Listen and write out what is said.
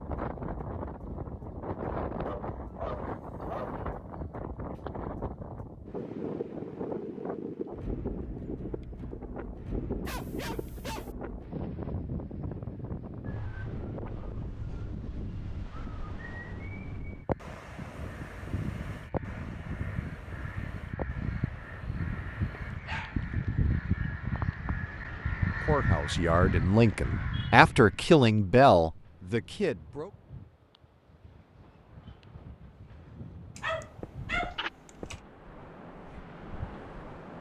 Courthouse yard in Lincoln. After killing Bell, the kid broke.